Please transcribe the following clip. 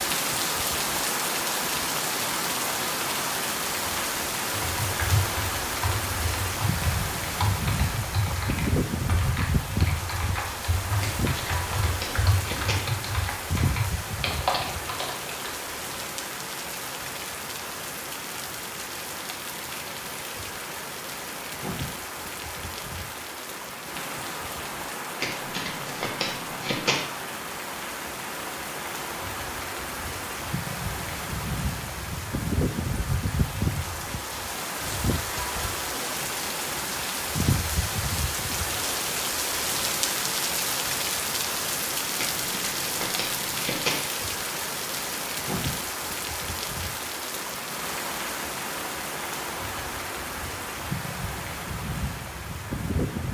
(no speech)